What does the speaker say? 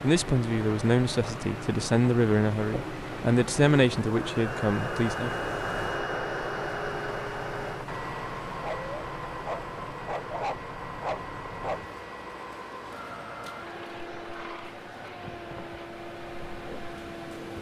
From this point of view, there was no necessity to descend the river in a hurry, and the determination to which he had come pleased him.